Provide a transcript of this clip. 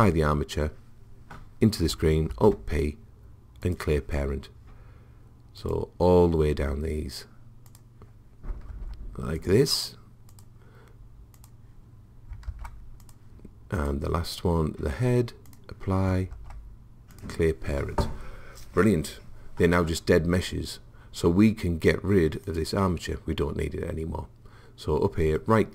the armature into the screen, Alt P, and clear parent. So all the way down these, like this. And the last one, the head, apply, clear parent. Brilliant. They're now just dead meshes. So we can get rid of this armature. We don't need it anymore. So up here, right